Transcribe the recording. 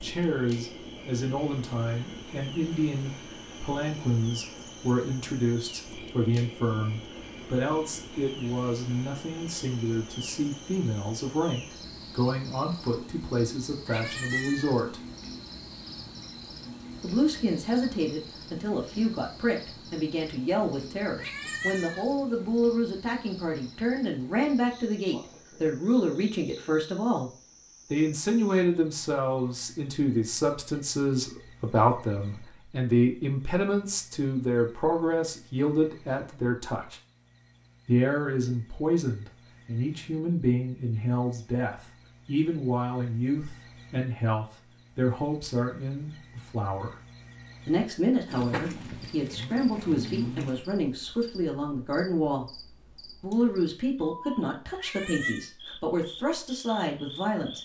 chairs as in olden time, and Indian palanquins were introduced for the infirm, but else it was nothing singular to see females of rank going on foot to places of fashionable resort. The Blueskins hesitated until a few got pricked and began to yell with terror, when the whole of the Boolooroo's attacking party turned and ran back to the gate, their ruler reaching it first of all. They insinuated themselves into the substances about them, and the impediments to their progress yielded at their touch. The air is empoisoned, and each human being inhales death. Even while in youth and health, their hopes are in the flower. The next minute, however, he had scrambled to his feet and was running swiftly along the garden wall. Boolooroo's people could not touch the Pinkies, but were thrust aside with violence